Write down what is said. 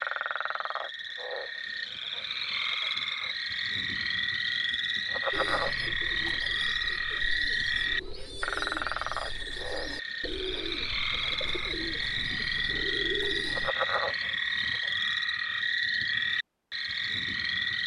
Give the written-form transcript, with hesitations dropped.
(no speech)